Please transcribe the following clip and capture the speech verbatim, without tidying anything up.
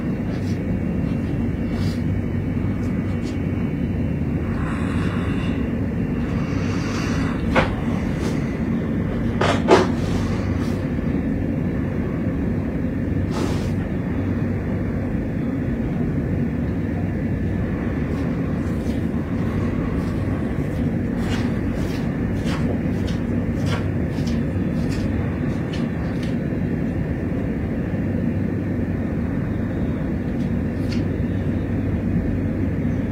(no speech)